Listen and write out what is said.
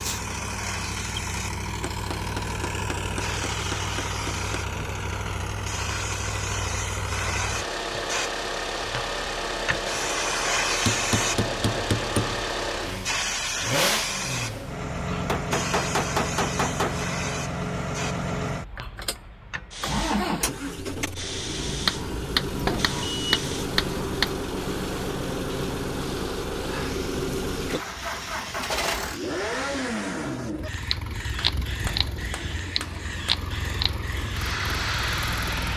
(no speech)